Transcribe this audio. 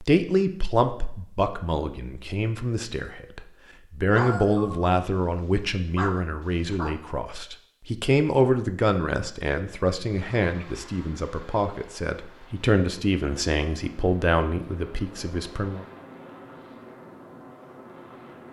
Stately, plump Buck Mulligan came from the stairhead, bearing a bowl of lather on which a mirror and a razor lay crossed. He came over to the gun rest and, thrusting a hand into Stephen's upper pocket, said, He turned to Stephen, saying as he pulled down neatly the peaks of his primrose.